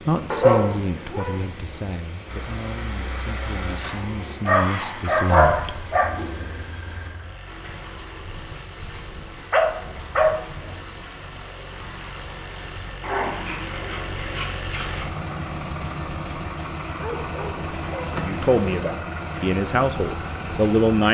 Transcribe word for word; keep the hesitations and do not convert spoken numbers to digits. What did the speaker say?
Not seeing yet what he had to say, but knowing that simply a shameless noise disliked. You told me about. He and his household. The little nine